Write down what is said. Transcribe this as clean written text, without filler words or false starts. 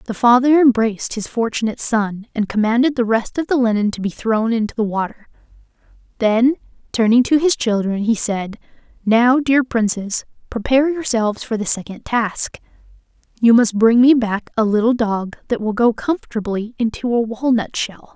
The father embraced his fortunate son and commanded the rest of the linen to be thrown into the water. Then, turning to his children, he said, "Now, dear princes, prepare yourselves for the second task. You must bring me back a little dog that will go comfortably into a walnut shell."